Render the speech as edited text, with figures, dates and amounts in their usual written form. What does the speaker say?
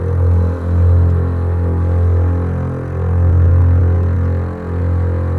(no speech)